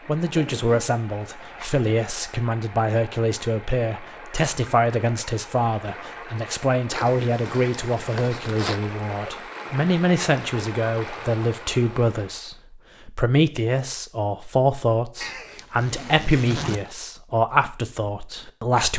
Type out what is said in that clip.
When the judges were assembled, Phyleus, commanded by Hercules to appear, testified against his father, and explained how he had agreed to offer Hercules a reward. Many centuries ago there lived two brothers, Prometheus, or Forethought, and Epimetheus, or Afterthought. The last